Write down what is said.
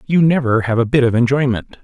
you never have a bit of enjoyment.